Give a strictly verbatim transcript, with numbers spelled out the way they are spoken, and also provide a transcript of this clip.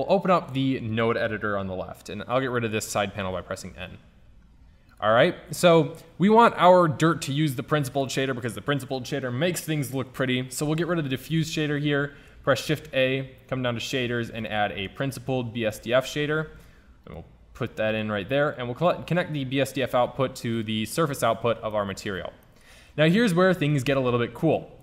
We'll open up the node editor on the left, and I'll get rid of this side panel by pressing N. All right, so we want our dirt to use the principled shader because the principled shader makes things look pretty. So we'll get rid of the diffuse shader here, press Shift A, come down to shaders, and add a principled B S D F shader. And we'll put that in right there, and we'll collect, connect the B S D F output to the surface output of our material. Now here's where things get a little bit cool.